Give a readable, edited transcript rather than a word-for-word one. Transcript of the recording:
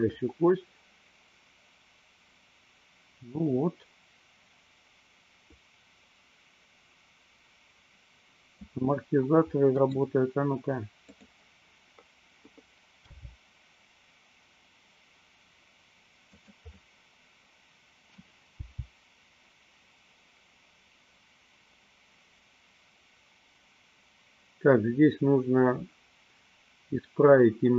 Следующую кость. Ну вот. Амортизаторы работают. А ну-ка. Так, здесь нужно исправить